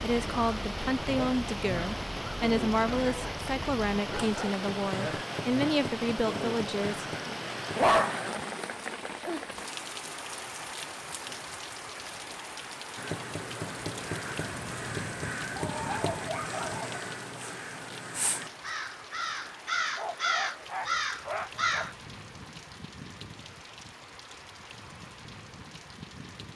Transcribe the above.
It is called the Panthéon de Guerre, and is a marvelous cycloramic painting of the war. In many of the rebuilt villages,